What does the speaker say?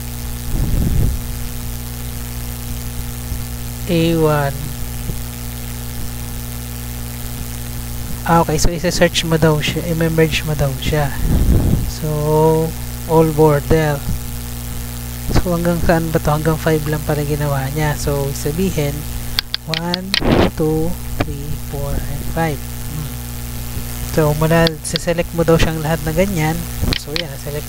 A1. Okay, so isa-search mo daw siya, i-merge mo daw siya. So all border. So hanggang saan ba to? Hanggang 5 lang para ginawa niya. So sabihin 1, 2, 3, 4, and 5. So muna, select mo daw siyang lahat na ganyan. So yan, select